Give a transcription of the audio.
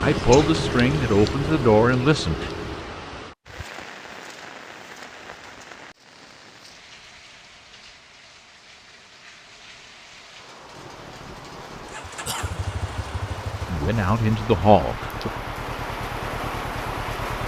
I pulled the string that opened the door and listened. I went out into the hall.